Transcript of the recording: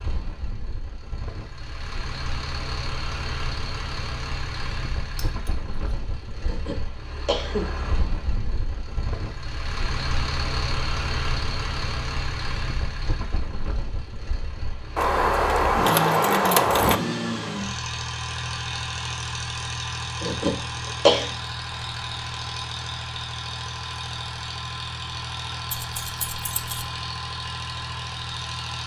(no speech)